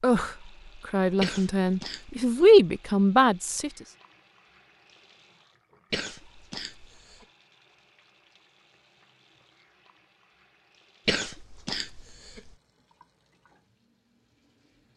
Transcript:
Ugh, cried La Fontaine. If we become bad citizens...